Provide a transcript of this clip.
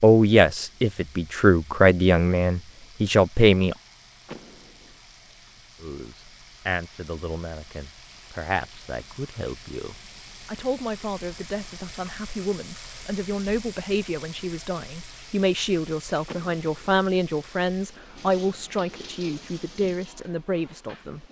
"Oh yes, if it be true," cried the young man, "he shall pay me," answered the little Mannikin. "Perhaps I could help you." "I told my father of the death of that unhappy woman, and of your noble behaviour when she was dying. You may shield yourself behind your family and your friends. I will strike at you through the dearest and the bravest of them."